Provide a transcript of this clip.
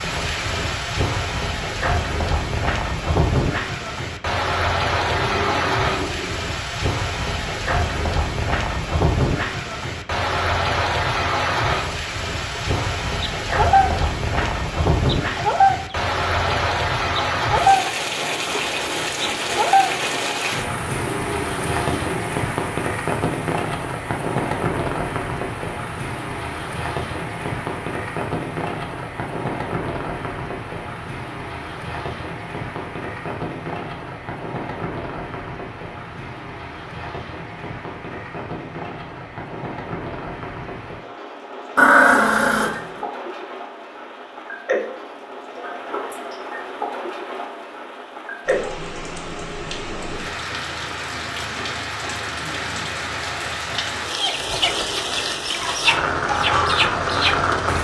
(no speech)